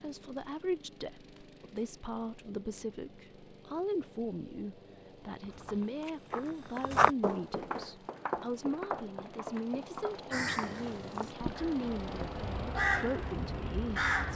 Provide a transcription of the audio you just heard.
As for the average depth of this part of the Pacific, I'll inform you that it's a mere 4,000 meters. I was marveling at this magnificent ocean view when Captain Nemo replied, broken to me,